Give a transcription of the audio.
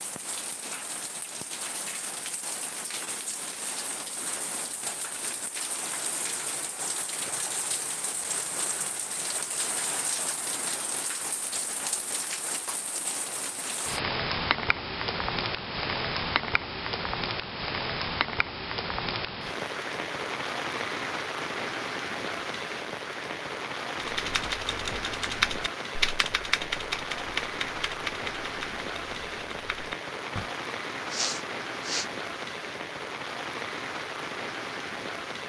(no speech)